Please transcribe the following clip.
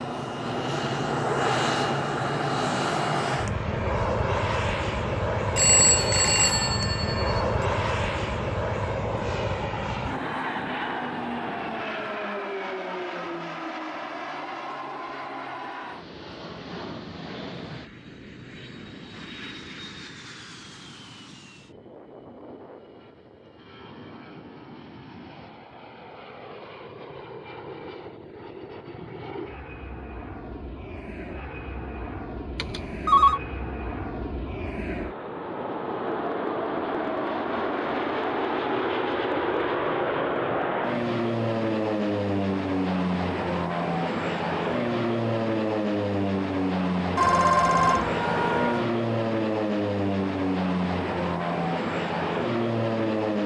(no speech)